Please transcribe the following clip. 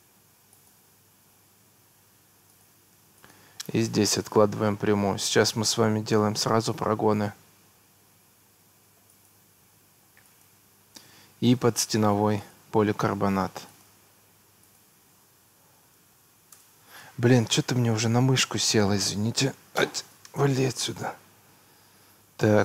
И здесь откладываем прямую. Сейчас мы с вами делаем сразу прогоны. И подстеновой поликарбонат. Блин, что-то мне уже на мышку село, извините. Вали отсюда. Так.